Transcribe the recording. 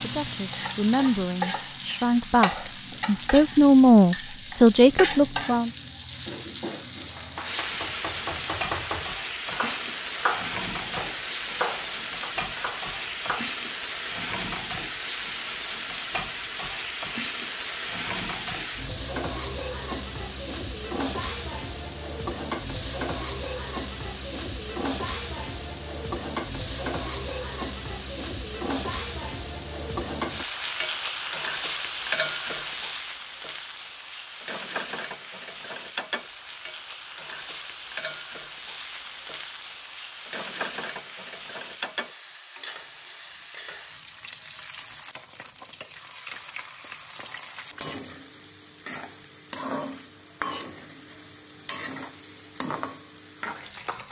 The duchess, remembering, shrank back, and spoke no more, till Jacob looked round.